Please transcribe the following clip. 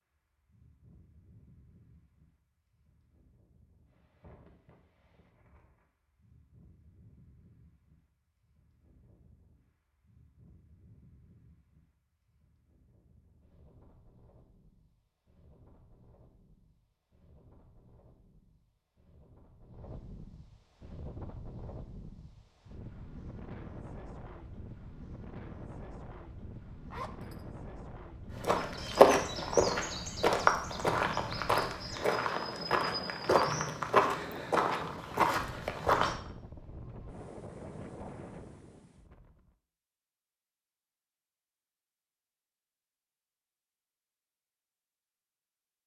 (no speech)